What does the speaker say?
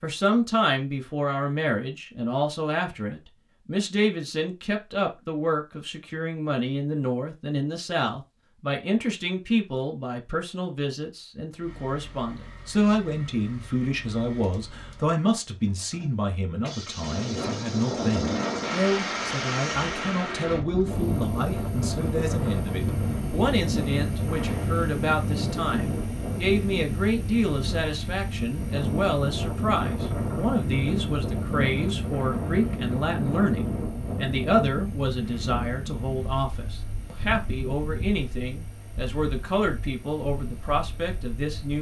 For some time before our marriage, and also after it, Miss Davidson kept up the work of securing money in the North and in the South by interesting people by personal visits and through correspondence. So I went in, foolish as I was, though I must have been seen by him another time if I had not then. Well, said I cannot tell a wilful lie, and so there's an end of it. One incident which occurred about this time gave me a great deal of satisfaction as well as surprise. One of these was the craze for Greek and Latin learning, and the other was a desire to hold office. Happy over anything, as were the colored people over the prospect of this new